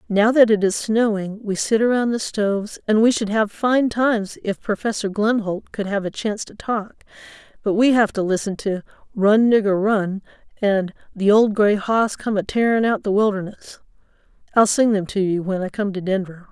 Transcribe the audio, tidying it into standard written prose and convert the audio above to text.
Now that it is snowing, we sit around the stoves, and we should have fine times if Professor Glenholt could have a chance to talk. But we have to listen to Run, Nigger, Run and The Old Gray Hoss Come a-Tearin' Out the Wilderness. I'll sing them to you when I come to Denver.